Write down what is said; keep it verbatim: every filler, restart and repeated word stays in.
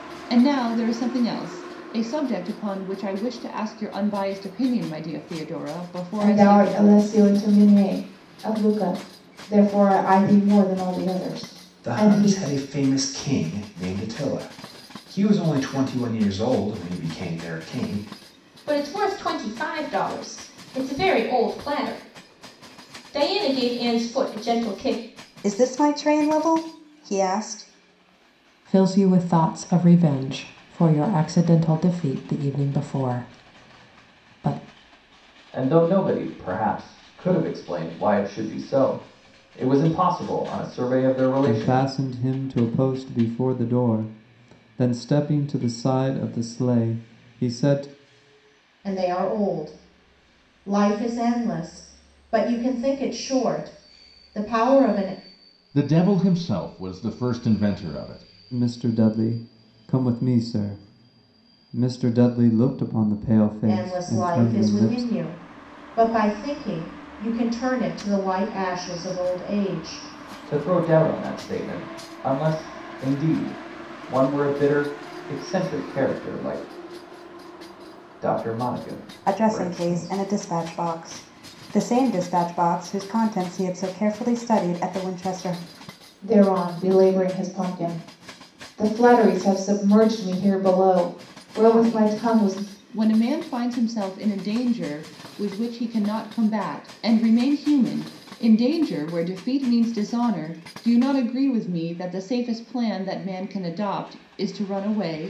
And now there is something else, a subject upon which I wish to ask your unbiased opinion, my dear Theodora, before I... I doubt Alessio Intermine of Lucca, therefore I thee more than all the others. The Huns had a famous king named Attila. He was only twenty-one years old when he became their king. But it's worth twenty-five dollars. It's a very old platter. Diana gave Anne's foot a gentle kick. Is this my train level? He asked. Fills you with thoughts of revenge for your accidental defeat the evening before. But... And though nobody, perhaps, could have explained why it should be so, it was impossible on a survey of their relations. They fastened him to a post before the door. Then stepping to the side of the sleigh, he said, And they are old. Life is endless, but you can think it short. The power of an... The devil himself was the first inventor of it. Mister Dudley, come with me, sir. Mister Dudley looked upon the pale face. Endless life is within lips. You, but by thinking, you can turn it to the white ashes of old age. To throw doubt on that statement, unless, indeed, one were a bitter, eccentric character like Doctor Monaghan. A dressing case and a dispatch box. The same dispatch box whose contents he had so carefully studied at the Winchester. Thereon, belaboring his pumpkin. The flatteries have submerged me here below, wherewith my tongue was... When a man finds himself in a danger with which he cannot combat, and remain human, in danger where defeat means dishonor, do you not agree with me that the safest plan that man can adopt is to run away?